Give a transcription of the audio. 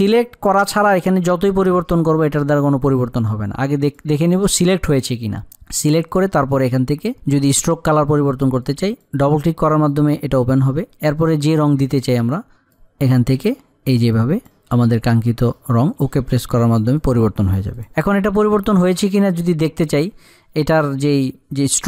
Select করা ছাড়া এখানে যতই পরিবর্তন করবো এটার দ্বারা কোনো পরিবর্তন হবে না। আগে দেখে নেব সিলেক্ট হয়েছে কিনা। সিলেক্ট করে তারপরে এখান থেকে যদি স্ট্রোক কালার পরিবর্তন করতে চাই ডবল ক্লিক করার মাধ্যমে এটা ওপেন হবে। এরপরে যে রং দিতে চাই আমরা এখান থেকে এই যেভাবে আমাদের কাঙ্ক্ষিত রং ওকে প্রেস করার মাধ্যমে পরিবর্তন হয়ে যাবে। এখন এটা পরিবর্তন হয়েছে কিনা যদি দেখতে চাই এটার যে